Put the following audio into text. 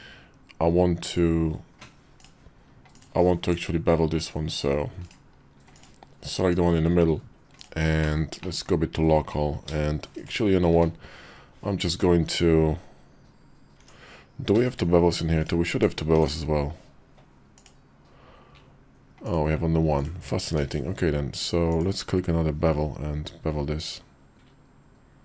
I want to actually bevel this one, so select the one in the middle, and let's go a bit to local. And actually, you know what? I'm just going to... Do we have two bevels in here too? We should have two bevels as well. Oh, we have only one. Fascinating. Okay then, so let's click another bevel and bevel this.